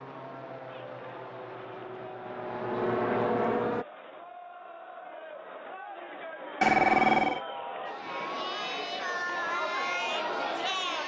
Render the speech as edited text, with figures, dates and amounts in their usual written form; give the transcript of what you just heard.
(no speech)